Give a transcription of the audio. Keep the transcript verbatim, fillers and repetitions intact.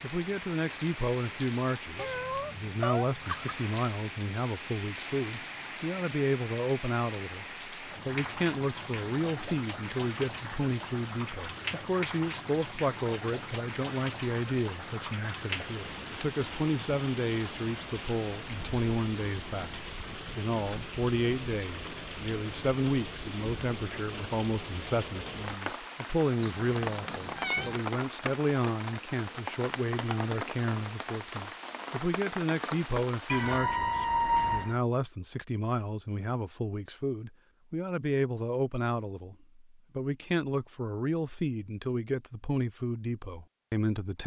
If we get to the next depot in a few marches, which is now less than sixty miles and we have a full week's food, we ought to be able to open out a little. But we can't look for a real feed until we get to the pony food depot. Of course, he is full of pluck over it, but I don't like the idea of such an accident here. It took us twenty-seven days to reach the pole and twenty-one days back. In all, forty-eight days, nearly seven weeks in low temperature with almost incessant rain. The pulling was really awful, but we went steadily on and camped a short way beyond our cairn of the fourteenth. If we get to the next depot in a few marches, which is now less than sixty miles and we have a full week's food, we ought to be able to open out a little. But we can't look for a real feed until we get to the pony food depot. Came into the